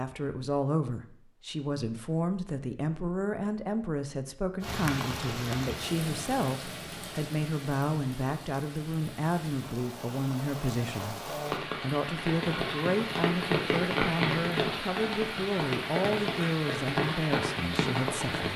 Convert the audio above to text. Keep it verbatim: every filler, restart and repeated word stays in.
After it was all over, she was informed that the Emperor and Empress had spoken kindly to her, and that she herself had made her bow and backed out of the room admirably for one in her position, and ought to feel that the great honor conferred upon her had covered with glory all the ills and embarrassments she had suffered.